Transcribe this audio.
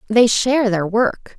They share their work.